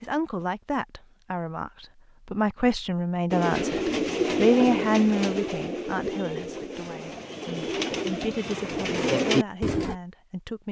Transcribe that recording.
"Is Uncle like that?" I remarked, but my question remained unanswered. Leaving a hand mirror with me, Aunt Helen had slipped away, and in bitter disappointment held out his hand and took me